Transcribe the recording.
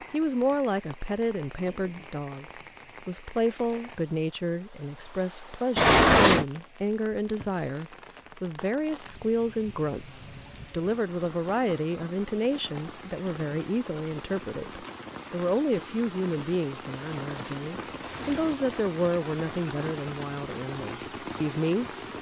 He was more like a petted and pampered dog, was playful, good-natured, and expressed pleasure, pain, anger, and desire with various squeals and grunts, delivered with a variety of intonations that were very easily interpreted. There were only a few human beings there in those days, and those that there were nothing better than wild animals. "Believe me?"